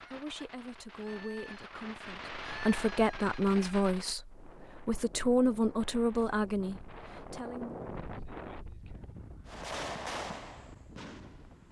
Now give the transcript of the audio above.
How was she ever to go away into comfort and forget that man's voice, with the tone of unutterable agony, telling...